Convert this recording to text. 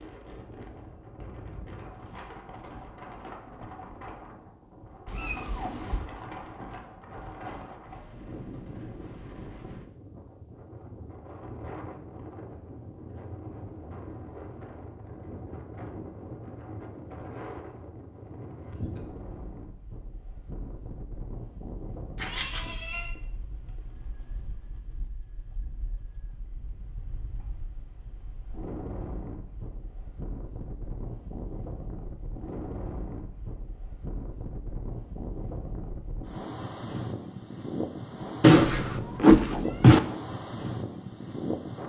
(no speech)